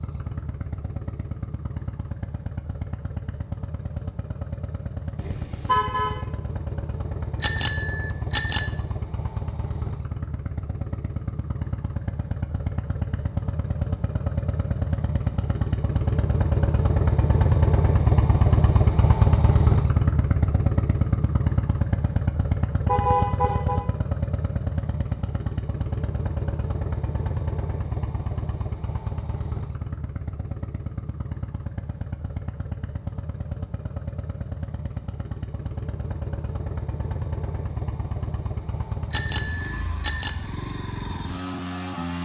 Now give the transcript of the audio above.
(no speech)